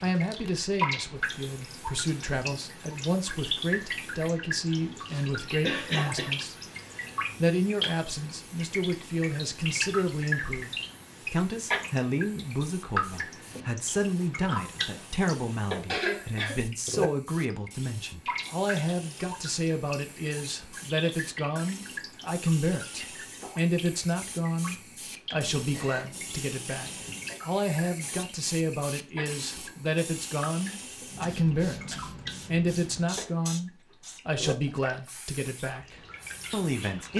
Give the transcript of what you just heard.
I am happy to say Miss Whitfield pursued travels, at once with great delicacy and with great earnestness, that in your absence Mr. Whitfield has considerably improved. Countess Helene Bezukhova had suddenly died of that terrible malady that had been so agreeable to mention. All I have got to say about it is that if it's gone, I can bear it, and if it's not gone, I shall be glad to get it back. All I have got to say about it is that if it's gone, I can bear it, and if it's not gone, I shall be glad to get it back. All events.